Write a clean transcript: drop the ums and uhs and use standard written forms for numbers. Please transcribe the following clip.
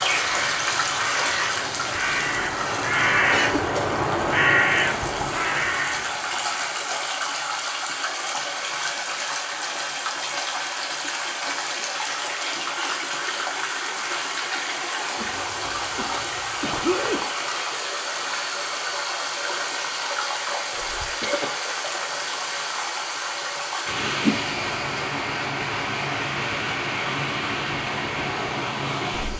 (no speech)